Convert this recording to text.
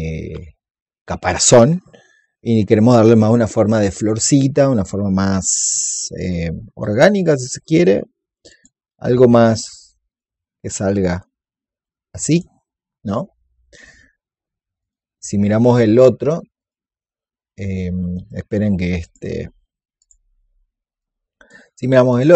caparazón, y queremos darle más una forma de florcita, una forma más orgánica si se quiere, algo más que salga así, ¿no? Si miramos el otro, esperen que si miramos el